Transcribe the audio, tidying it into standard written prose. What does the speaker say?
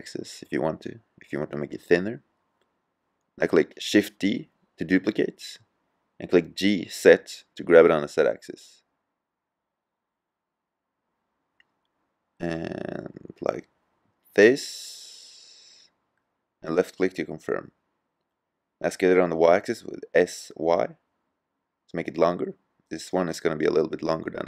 axis if you want to make it thinner. I click Shift D to duplicate, and click G set to grab it on the Z axis. And like this, and left click to confirm. Let's get it on the Y axis with SY to make it longer. This one is going to be a little bit longer than